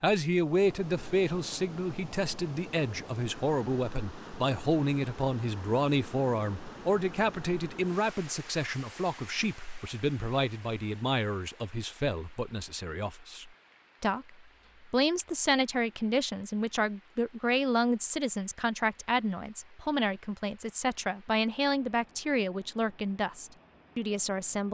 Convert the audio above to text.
As he awaited the fatal signal, he tested the edge of his horrible weapon by honing it upon his brawny forearm, or decapitated in rapid succession a flock of sheep which had been provided by the admirers of his fell but necessary office. Doc blames the sanitary conditions in which our gray-lunged citizens contract adenoids, pulmonary complaints, etc. by inhaling the bacteria which lurk in dust. Studios are assembled